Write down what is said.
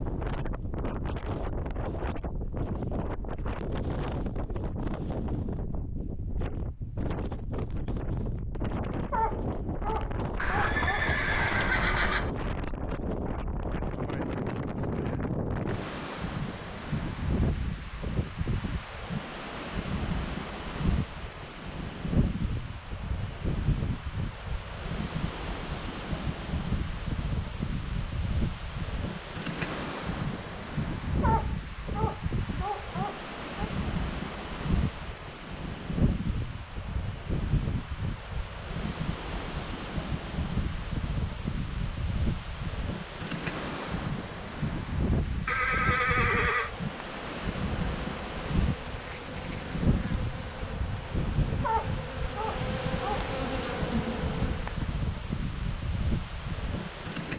(no speech)